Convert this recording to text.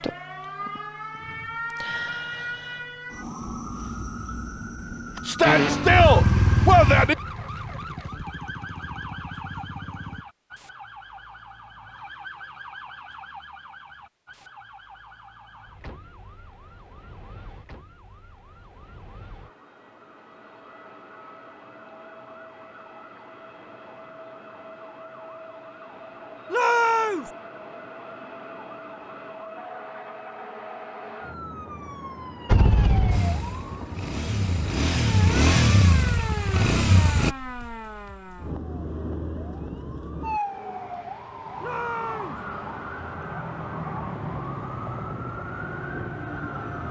Stand still! Well then...